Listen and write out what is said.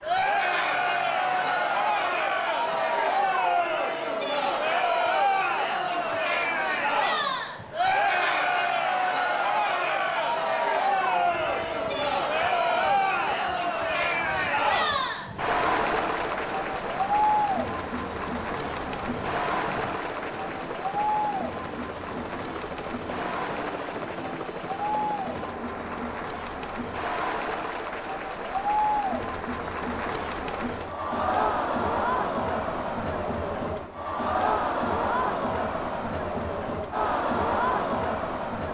(no speech)